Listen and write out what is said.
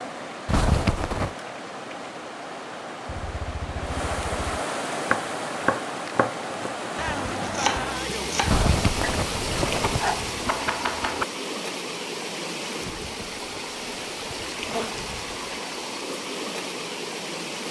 (no speech)